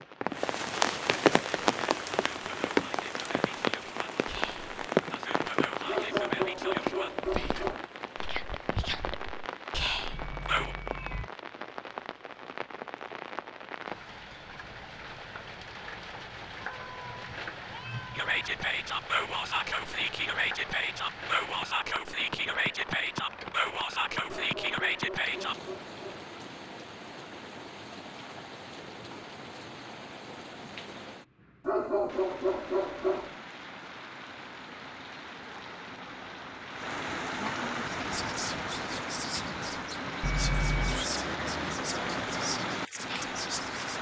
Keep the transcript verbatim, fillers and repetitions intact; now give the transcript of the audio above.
(no speech)